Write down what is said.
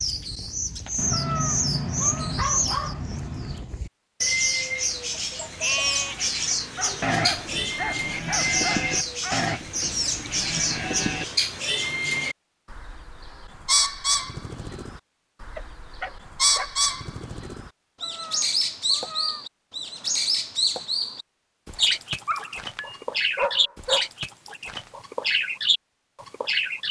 (no speech)